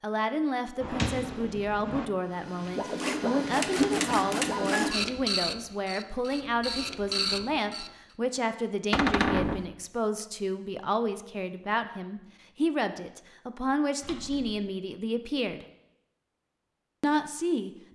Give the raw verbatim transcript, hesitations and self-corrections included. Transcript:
Aladdin left the Princess Budir al-Budur that moment and went up into the hall of four and twenty windows, where, pulling out of his bosom the lamp, which after the danger he had been exposed to be always carried about him, he rubbed it, upon which the genie immediately appeared. "Not see,